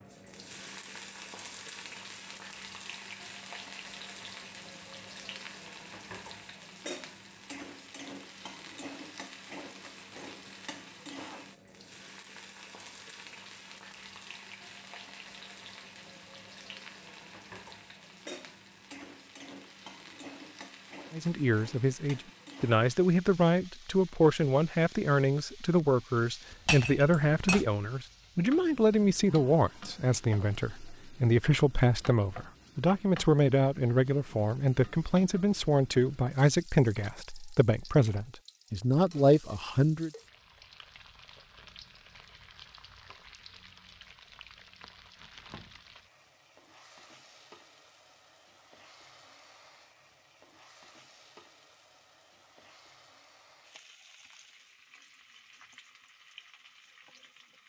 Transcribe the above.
Eyes and ears of his agent. Denies that we have the right to apportion one half the earnings to the workers and the other half to the owners. Would you mind letting me see the warrants? Asked the inventor, and the official passed them over. The documents were made out in regular form, and the complaints had been sworn to by Isaac Pendergast, the bank president. Is not life 100?